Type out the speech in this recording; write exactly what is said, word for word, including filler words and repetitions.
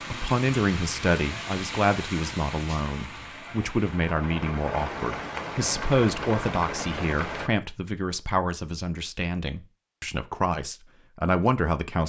Upon entering his study, I was glad that he was not alone, which would have made our meeting more awkward. His supposed orthodoxy here cramped the vigorous powers of his understanding of Christ, and I wonder how the council